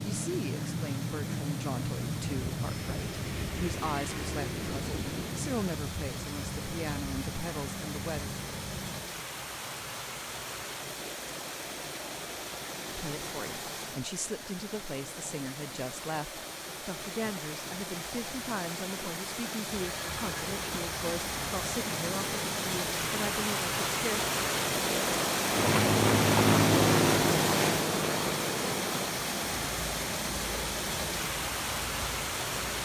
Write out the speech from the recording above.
"You see," explained Bertram jauntily to Arkwright, whose eyes were slightly puzzled. "Cyril never plays unless the piano and the pedals and the weather play it for you." And she slipped into the place the singer had just left. "Dr. Danvers, I have been 50 times on the point of speaking to you, confidentially, of course, while sitting here opposite to you, and I believe I could scarcely..."